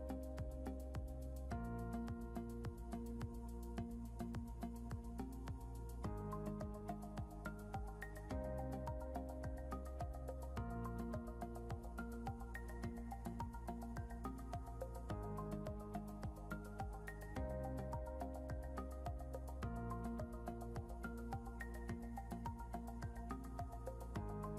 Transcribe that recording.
(no speech)